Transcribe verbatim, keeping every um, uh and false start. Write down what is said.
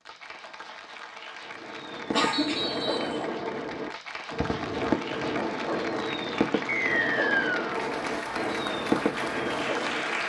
(no speech)